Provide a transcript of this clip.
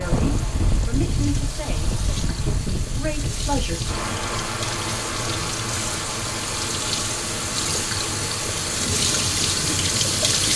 Permit me to say that it gives me great pleasure.